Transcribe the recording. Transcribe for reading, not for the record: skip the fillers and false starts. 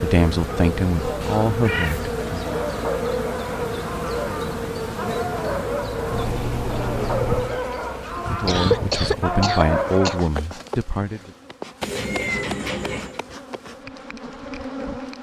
The damsel thanked him with all her heart. The door, which was opened by an old woman, departed with